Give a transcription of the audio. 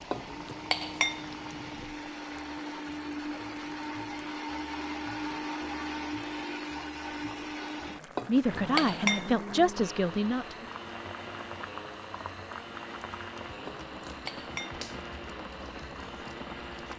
Neither could I, and I felt just as guilty not to.